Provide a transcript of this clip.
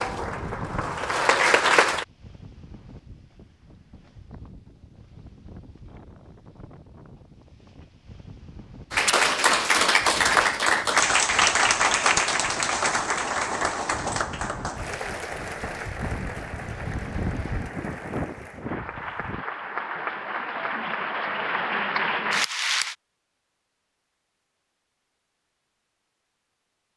(no speech)